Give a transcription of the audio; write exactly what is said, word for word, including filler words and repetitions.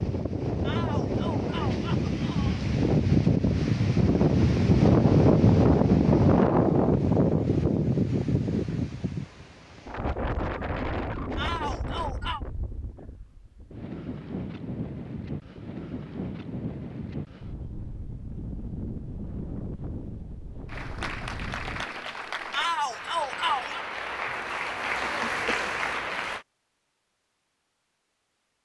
(no speech)